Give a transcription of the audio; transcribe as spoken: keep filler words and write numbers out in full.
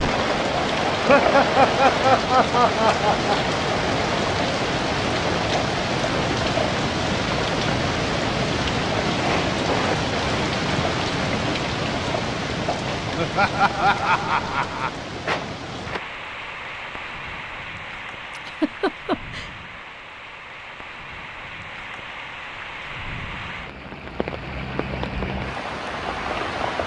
(no speech)